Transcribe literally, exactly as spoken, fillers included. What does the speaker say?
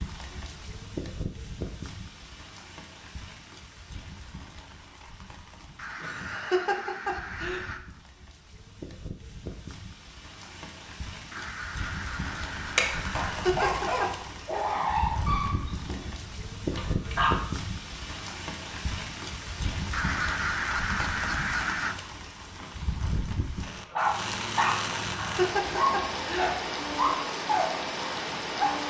(no speech)